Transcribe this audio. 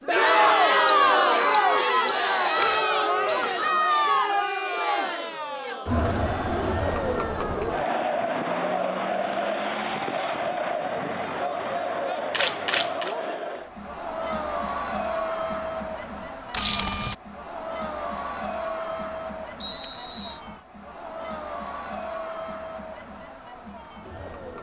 (no speech)